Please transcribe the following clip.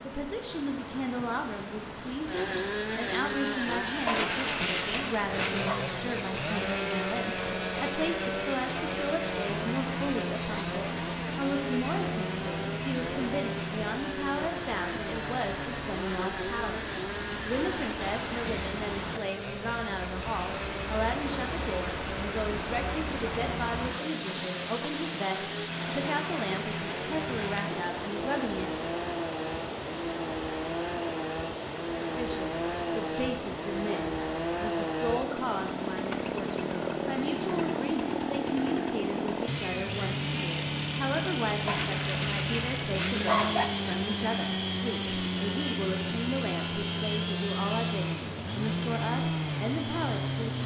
The position of the candelabra displeased her, and outreaching my hand to fix it, rather than to disturb my smoking head, I placed it so as to fill its rays more fully upon it. On looking more attentively, he was convinced beyond the power of doubt that it was his son-in-law's palace. When the princess, her women, and the slaves were gone out of the hall, Aladdin shut the door, and going directly to the dead body of the magician, opened his vest, took out the lamp which was carefully wrapped up, and rubbing it, the basest of men, was the sole cause of my misfortune. By mutual agreement, they communicated with each other once a year, however widely separate might be their place of residence from each other. We will obtain the lamp, whose slaves will do all our bidding, and restore us and the palace to the